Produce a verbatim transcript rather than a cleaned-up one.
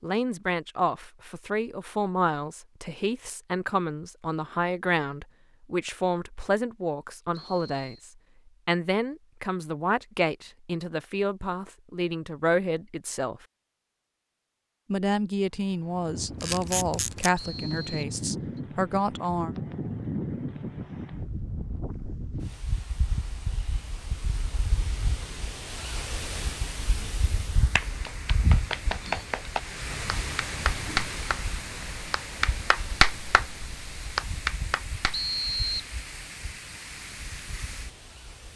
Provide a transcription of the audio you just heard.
Lanes branch off for three or four miles to heaths and commons on the higher ground, which formed pleasant walks on holidays, and then comes the white gate into the field path leading to Roe Head itself. Madame Guillotine was, above all, Catholic in her tastes. Her gaunt arm,